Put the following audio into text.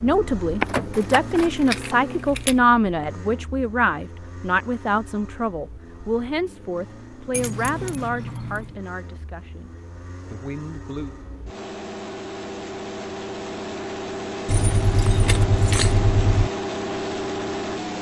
Notably, the definition of psychical phenomena at which we arrived, not without some trouble, will henceforth play a rather large part in our discussion. The wind blew.